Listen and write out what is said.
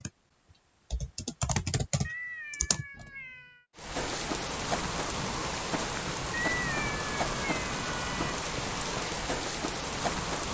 (no speech)